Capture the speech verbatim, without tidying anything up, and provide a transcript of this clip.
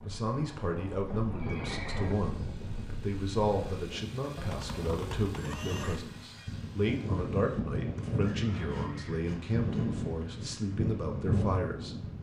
Masani's party outnumbered them six to one, but they resolved that it should not pass without a token of their presence. Late on a dark night, the French and Hurons lay encamped in the forest, sleeping about their fires.